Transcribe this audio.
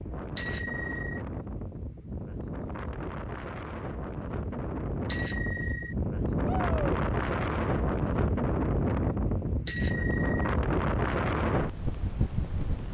(no speech)